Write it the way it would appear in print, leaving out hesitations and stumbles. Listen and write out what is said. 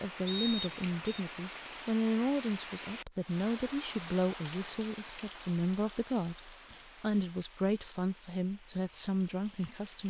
as the limit of indignity when an ordinance was up that nobody should blow a whistle except a member of the guard, and it was great fun for him to have some drunken customer